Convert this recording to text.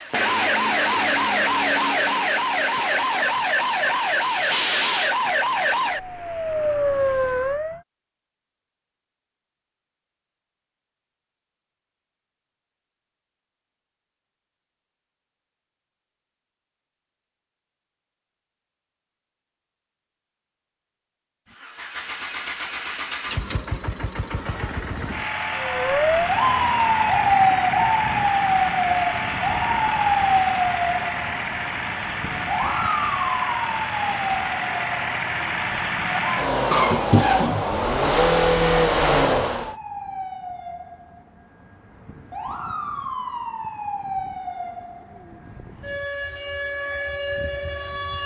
(no speech)